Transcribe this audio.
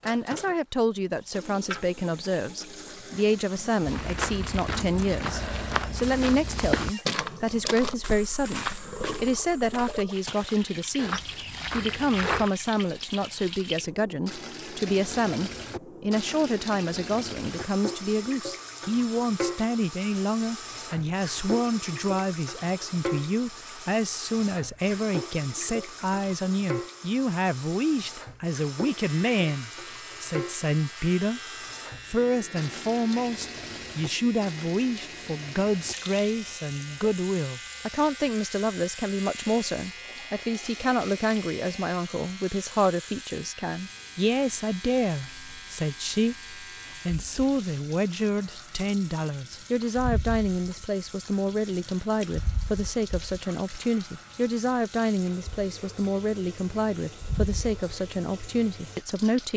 And as I have told you that Sir Francis Bacon observes, the age of a salmon exceeds not 10 years, so let me next tell you that his growth is very sudden. It is said that after he is got into the sea, he becomes from a salmonlet not so big as a gudgeon to be a salmon, in a shorter time as a gosling becomes to be a goose. He won't stand it any longer, and he has sworn to drive his axe into you as soon as ever he can set eyes on you. You have wished as a wicked man, said St. Peter. First and foremost, you should have wished for God's grace and goodwill. I can't think Mr. Lovelace can be much more so. At least he cannot look angry as my uncle, with his harder features, can. Yes, I dare, said she, and so they wagered $10. Your desire of dining in this place was the more readily complied with for the sake of such an opportunity. It's of no